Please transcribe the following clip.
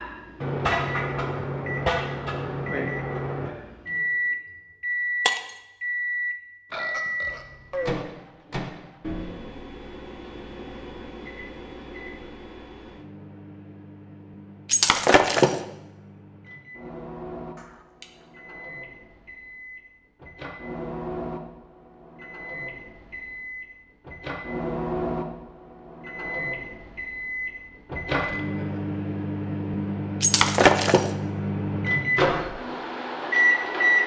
Wait.